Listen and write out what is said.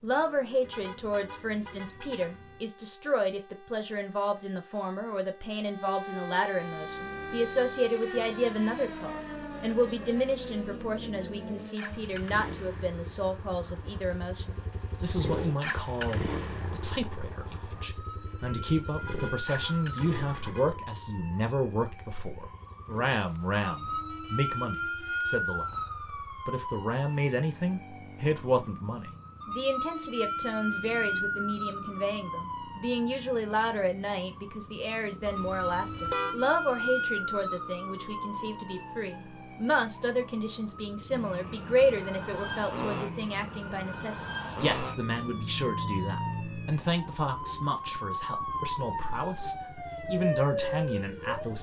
Love or hatred towards, for instance, Peter, is destroyed if the pleasure involved in the former or the pain involved in the latter emotion be associated with the idea of another cause, and will be diminished in proportion as we conceive Peter not to have been the sole cause of either emotion. This is what you might call a typewriter image, and to keep up with the procession, you'd have to work as you never worked before. Ram, make money, said the lad. But if the ram made anything, it wasn't money. The intensity of tones varies with the medium conveying them, being usually louder at night because the air is then more elastic. Love or hatred towards a thing which we conceive to be free must, other conditions being similar, be greater than if it were felt towards a thing acting by necessity. Yes, the man would be sure to do that, and thank the fox much for his help. Personal prowess? Even D'Artagnan and Athos